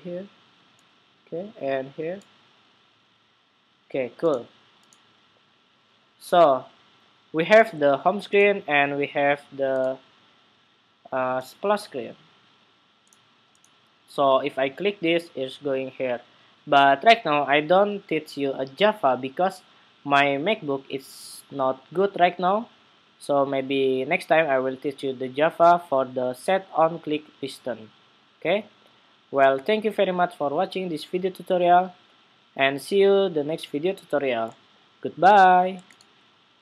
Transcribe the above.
here, okay, and here. Okay, cool. So we have the home screen and we have the splash screen. So if I click this, it's going here. But right now I don't teach you a Java because my MacBook is not good right now. So maybe next time I will teach you the Java for the set on click piston. Okay. Well, thank you very much for watching this video tutorial and see you the next video tutorial. Goodbye.